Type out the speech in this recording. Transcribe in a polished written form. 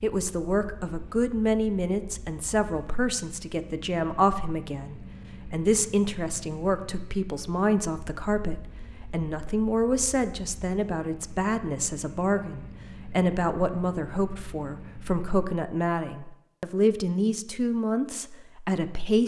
It was the work of a good many minutes and several persons to get the jam off him again, and this interesting work took people's minds off the carpet, and nothing more was said just then about its badness as a bargain, and about what Mother hoped for from coconut matting. I've lived in these 2 months at a pace